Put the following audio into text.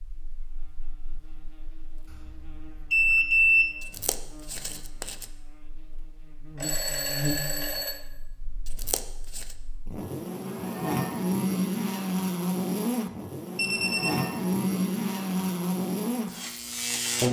(no speech)